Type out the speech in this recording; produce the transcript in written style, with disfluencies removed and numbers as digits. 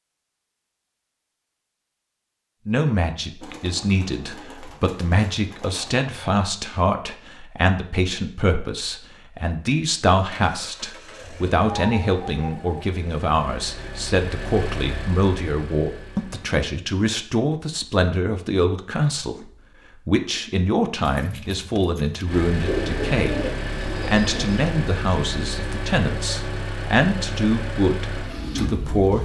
No magic is needed but the magic of steadfast heart and the patient purpose, and these thou hast, without any helping or giving of ours, said the courtly Mouldiwarp. The treasure to restore the splendor of the old castle, which in your time is fallen into ruin and decay, and to mend the houses of the tenants, and to do good to the poor